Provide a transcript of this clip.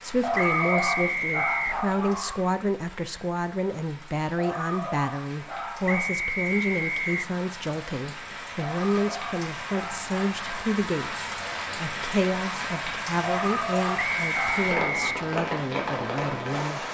Swiftly and more swiftly, crowding squadron after squadron and battery on battery, horses plunging and caissons jolting, the remnants from the front surged through the gates, a chaos of cavalry and artillery struggling for the right of way.